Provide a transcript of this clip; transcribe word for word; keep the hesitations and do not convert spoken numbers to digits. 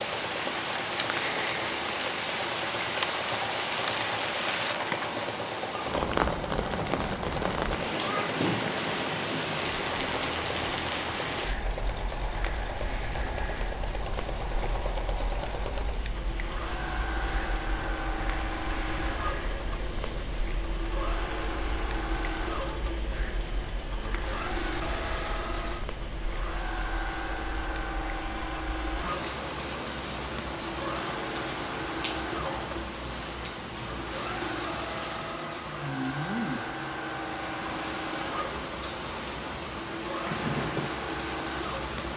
(no speech)